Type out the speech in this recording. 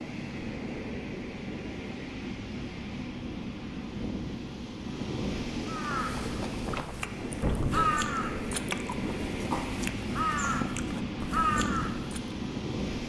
(no speech)